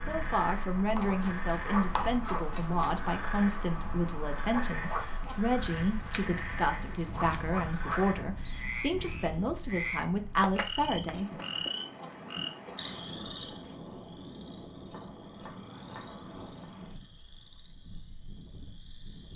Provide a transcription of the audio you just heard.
So far from rendering himself indispensable to Maud by constant little attentions, Reggie, to the disgust of his backer and supporter, seemed to spend most of his time with Alice Faraday.